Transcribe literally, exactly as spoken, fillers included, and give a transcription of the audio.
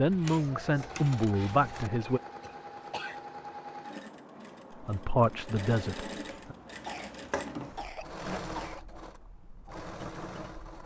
Then Mung sent Umbul back to his way and parched the desert.